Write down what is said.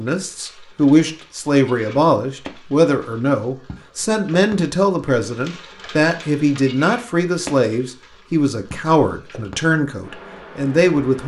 Colonists, who wished slavery abolished, whether or no, sent men to tell the president that if he did not free the slaves, he was a coward and a turncoat, and they would withhold